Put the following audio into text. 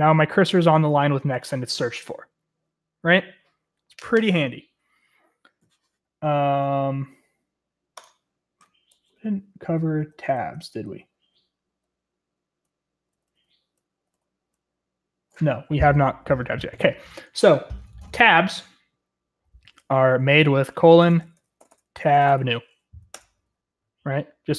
Now my cursor is on the line with next and it's searched for, right? It's pretty handy. Didn't cover tabs, did we? No, we have not covered tabs yet. Okay, so tabs are made with : tab new, right? Just